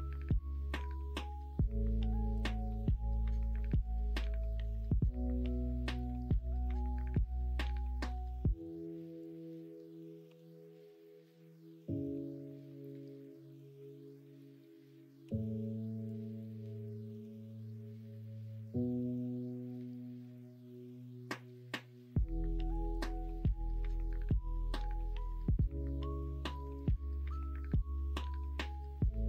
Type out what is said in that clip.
(no speech)